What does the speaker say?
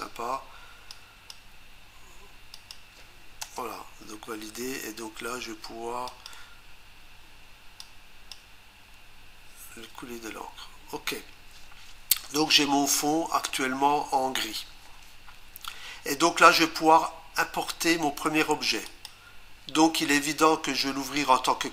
Pas. Voilà, donc valider, et donc là je vais pouvoir couler de l'encre. Ok, donc j'ai mon fond actuellement en gris, et donc là je vais pouvoir importer mon premier objet. Donc il est évident que je vais l'ouvrir en tant que